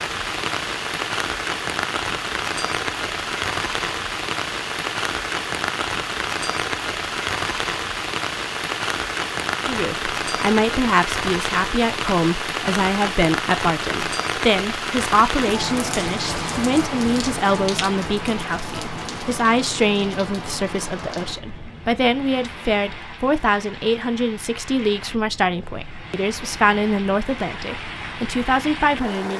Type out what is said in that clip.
I might perhaps be as happy at Combe as I have been at Barton. Then, his operations finished, he went and leaned his elbows on the beacon housing, his eyes straying over the surface of the ocean. By then, we had fared 4,860 leagues from our starting point. Leaders was found in the North Atlantic, and 2,500 meters